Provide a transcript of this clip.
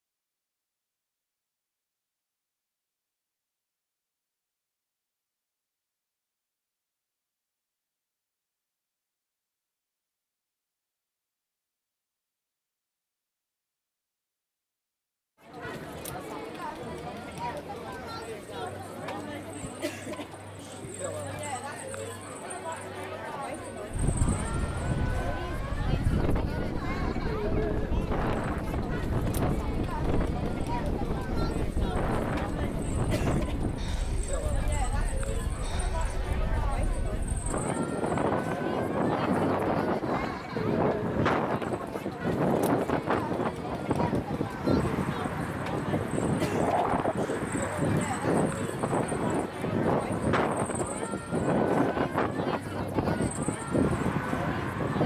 (no speech)